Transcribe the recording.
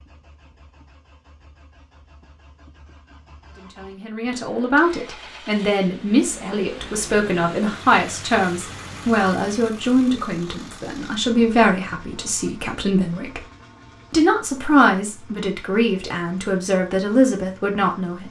Telling Henrietta all about it, and then Miss Elliot was spoken of in the highest terms. "Well, as your joint acquaintance, then, I shall be very happy to see Captain Benwick." It did not surprise, but it grieved Anne to observe that Elizabeth would not know him.